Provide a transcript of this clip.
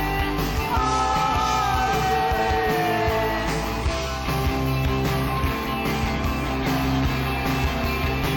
(no speech)